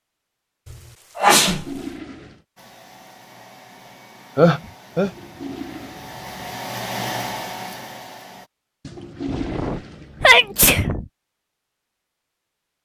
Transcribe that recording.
Hah? Hah?